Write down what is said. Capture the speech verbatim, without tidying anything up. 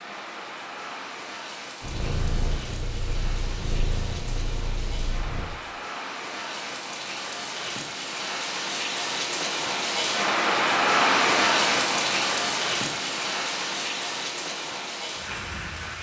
(no speech)